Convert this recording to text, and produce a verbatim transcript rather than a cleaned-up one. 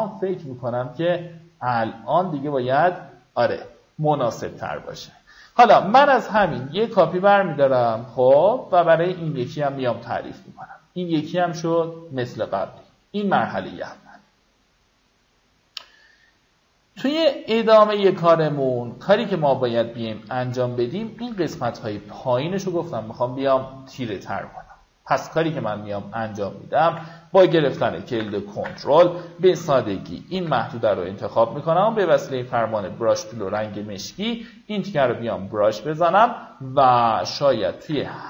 فکر میکنم که الان دیگه باید آره مناسب تر باشه. حالا من از همین یه کاپی برمیدارم خب و برای این یکی هم میام تعریف میکنم. این یکی هم شد مثل قبلی. این مرحله اول. توی ادامه کارمون کاری که ما باید بیایم انجام بدیم این قسمت های پایینش رو گفتم میخوام بیام تیره تر کنم. پس کاری که من میام انجام میدم با گرفتن کلید کنترل به سادگی این محدوده رو انتخاب میکنم به وسیله فرمان براش پیل و رنگ مشکی این تیکه رو بیام براش بزنم و شاید توی